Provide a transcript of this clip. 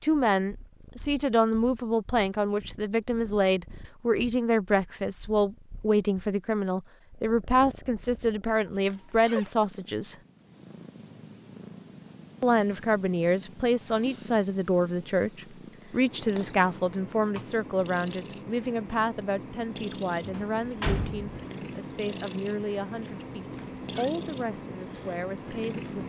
2 men, seated on the movable plank on which the victim is laid, were eating their breakfasts while waiting for the criminal. Their repast consisted apparently of bread and sausages. A line of carbineers, placed on each side of the door of the church, reached to the scaffold and formed a circle around it, leaving a path about 10 feet wide, and around the guillotine a space of nearly 100 feet. All the rest of the square was paved with